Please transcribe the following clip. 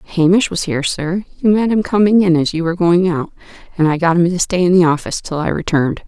"Hamish was here, sir. You met him coming in as you were going out, and I got him to stay in the office till I returned."